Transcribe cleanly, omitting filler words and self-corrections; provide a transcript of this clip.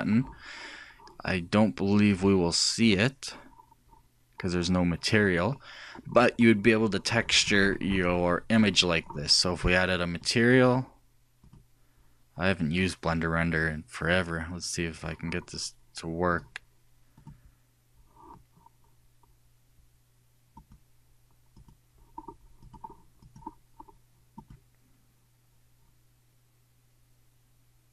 I don't believe we will see it because there's no material, but you would be able to texture your image like this. So if we added a material, I haven't used Blender Render in forever. Let's see if I can get this to work.